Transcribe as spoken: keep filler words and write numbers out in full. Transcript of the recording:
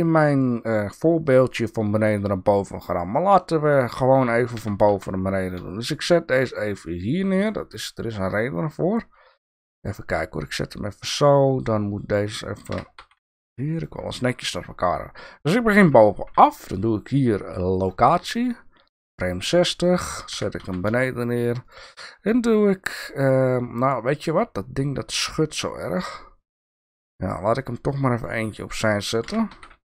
mijn uh, voorbeeldje van beneden naar boven gedaan. Maar laten we gewoon even van boven naar beneden doen. Dus ik zet deze even hier neer. Dat is, er is een reden voor. Even kijken hoor. Ik zet hem even zo. Dan moet deze even hier. Ik wil alles netjes naar elkaar. Dus ik begin bovenaf. Dan doe ik hier locatie. Frame zestig. Zet ik hem beneden neer. En doe ik. Uh, nou weet je wat. Dat ding dat schudt zo erg. Ja, laat ik hem toch maar even eentje opzij zetten.